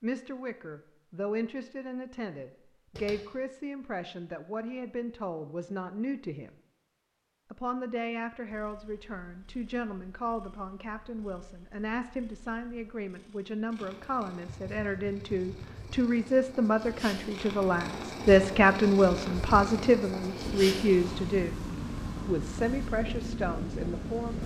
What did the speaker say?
Mr. Wicker, though interested and attentive, gave Chris the impression that what he had been told was not new to him. Upon the day after Harold's return, 2 gentlemen called upon Captain Wilson and asked him to sign the agreement which a number of colonists had entered into to resist the mother country to the last. This Captain Wilson positively refused to do. With semi-precious stones in the form